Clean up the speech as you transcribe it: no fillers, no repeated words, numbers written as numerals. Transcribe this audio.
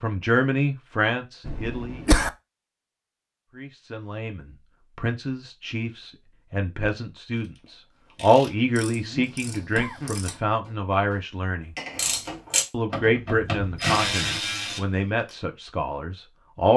From Germany, France, Italy, priests and laymen, princes, chiefs, and peasant students, all eagerly seeking to drink from the fountain of Irish learning. The people of Great Britain and the continent, when they met such scholars,